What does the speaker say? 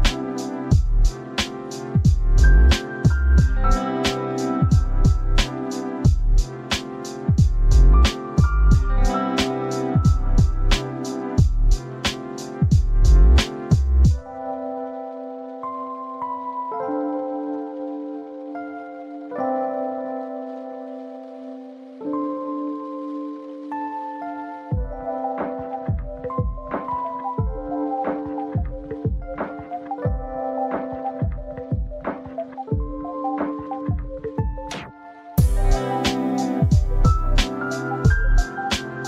(no speech)